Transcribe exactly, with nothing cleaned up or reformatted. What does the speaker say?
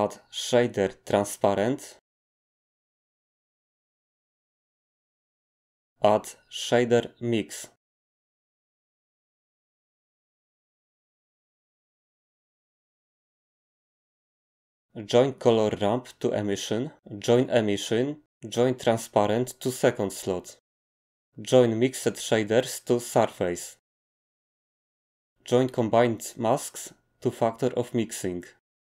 Add shader transparent. Add shader mix. Join color ramp to emission. Join emission. Join transparent to second slot. Join mixed shaders to surface. Join combined masks to factor of mixing.